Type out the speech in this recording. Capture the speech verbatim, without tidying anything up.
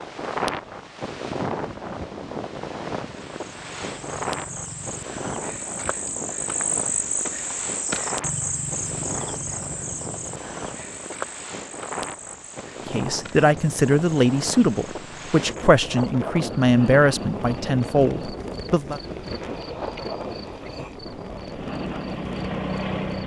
Case, did I consider the lady suitable? Which question increased my embarrassment by tenfold. The